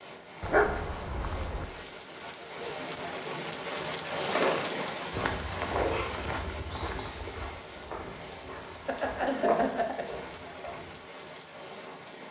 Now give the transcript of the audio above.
(no speech)